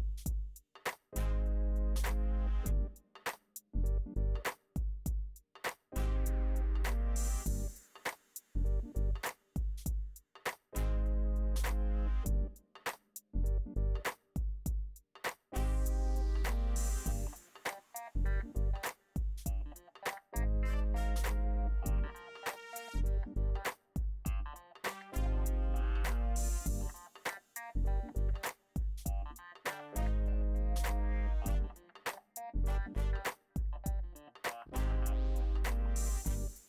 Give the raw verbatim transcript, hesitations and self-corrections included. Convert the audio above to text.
(no speech)